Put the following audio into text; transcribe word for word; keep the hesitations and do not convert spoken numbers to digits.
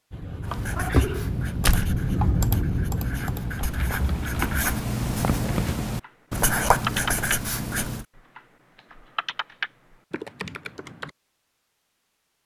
(no speech)